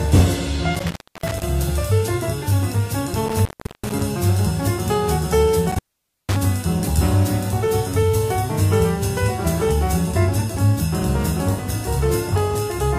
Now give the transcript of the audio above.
(no speech)